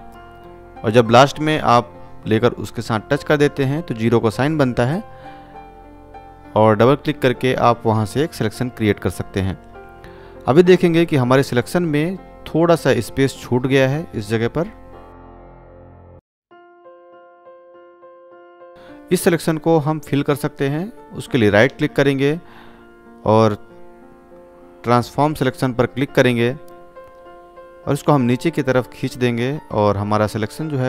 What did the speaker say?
और जब लास्ट में आप लेकर उसके साथ टच कर देते हैं तो 0 का साइन बनता है और डबल क्लिक करके आप वहां से एक सिलेक्शन क्रिएट कर सकते हैं। अभी देखेंगे कि हमारे सिलेक्शन में थोड़ा सा स्पेस छूट गया है इस जगह पर। इस सिलेक्शन को हम फिल कर सकते हैं। उसके लिए राइट क्लिक करेंगे और ट्रांसफॉर्म सिलेक्शन पर क्लिक करेंगे और इसको हम नीचे की तरफ खींच देंगे और हमारा सिलेक्शन जो है